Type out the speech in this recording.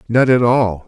Not at all.